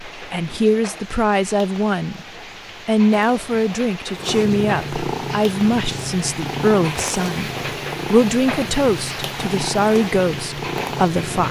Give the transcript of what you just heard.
And here is the prize I've won. And now for a drink to cheer me up. I've mushed since the early sun. We'll drink a toast to the sorry ghost of the fox.